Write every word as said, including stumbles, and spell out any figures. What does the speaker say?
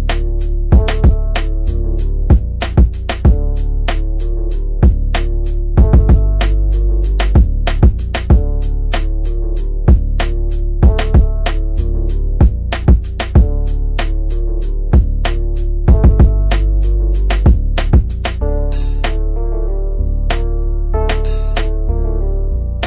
(no speech)